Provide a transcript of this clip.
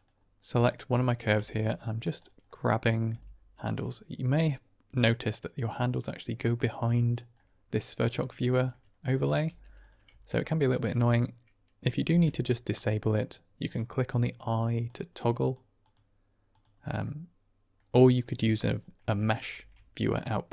select one of my curves here, and I'm just grabbing handles. You may notice that your handles actually go behind this Sverchok viewer overlay, so it can be a little bit annoying. If you do need to just disable it, you can click on the eye to toggle, or you could use a mesh viewer output.